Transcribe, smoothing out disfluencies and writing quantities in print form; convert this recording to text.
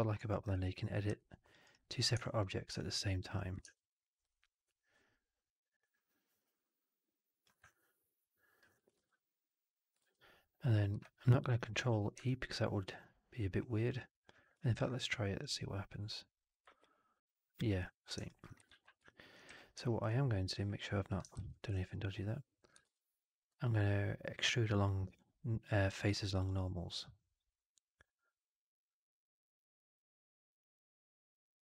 I like about Blender, you can edit two separate objects at the same time. And then I'm not going to control E because that would be a bit weird. And in fact, let's try it. Let's see what happens. Yeah, see. So what I am going to do, make sure I've not done anything dodgy there. I'm going to extrude along faces along normals.